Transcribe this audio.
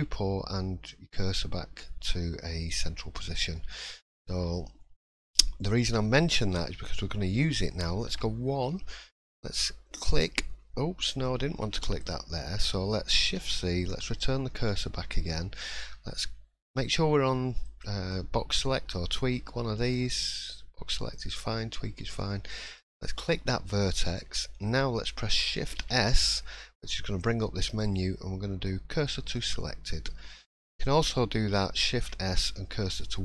viewport and your cursor back to a central position. So the reason I mention that is because we're going to use it now. Let's go 1. Let's click. Oops, no, I didn't want to click that there. So let's Shift C. Let's return the cursor back again. Let's make sure we're on box select or tweak, one of these. Box select is fine, tweak is fine. Let's click that vertex. Now let's press Shift S, which is going to bring up this menu, and we're going to do cursor to selected. You can also do that Shift S and cursor to